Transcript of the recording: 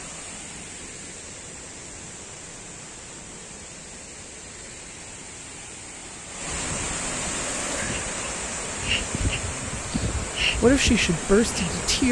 What if she should burst into tears?